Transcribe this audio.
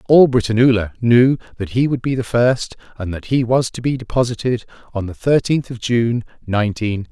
All Britannula knew that he would be the first and that he was to be deposited on the 13th of June 19